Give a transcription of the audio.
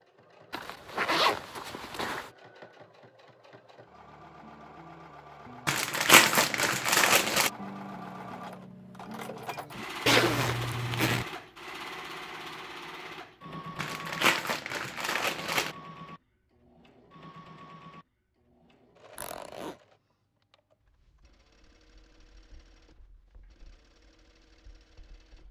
(no speech)